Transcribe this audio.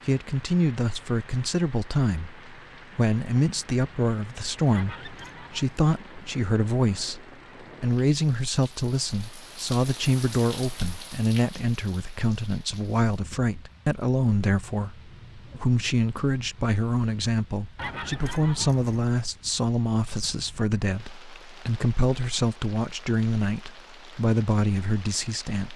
He had continued thus for a considerable time, when, amidst the uproar of the storm, she thought she heard a voice, and raising herself to listen, saw the chamber door open, and Annette enter with a countenance of wild affright. Annette alone, therefore, whom she encouraged by her own example, she performed some of the last solemn offices for the dead, and compelled herself to watch during the night by the body of her deceased aunt.